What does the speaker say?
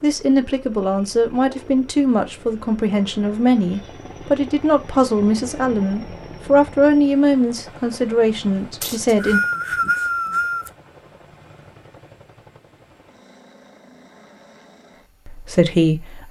This inapplicable answer might have been too much for the comprehension of many, but it did not puzzle Mrs. Allen, for after only a moment's consideration she said in said he,